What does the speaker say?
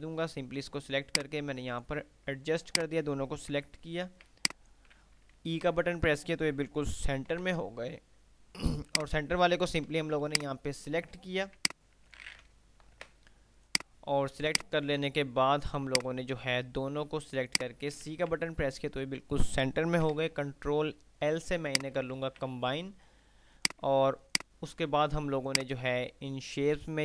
दूंगा। सिंपली इसको सिलेक्ट करके मैंने यहाँ पर एडजस्ट कर दिया, दोनों को सिलेक्ट किया, ई का बटन प्रेस किया तो ये बिल्कुल सेंटर में हो गए। और सेंटर वाले को सिंपली हम लोगों ने यहाँ पे सिलेक्ट किया और सिलेक्ट कर लेने के बाद हम लोगों ने जो है दोनों को सिलेक्ट करके सी का बटन प्रेस किया तो ये बिल्कुल सेंटर में हो गए। कंट्रोल एल से मैं इन्हें कर लूँगा कंबाइन और उसके बाद हम लोगों ने जो है इन शेप्स में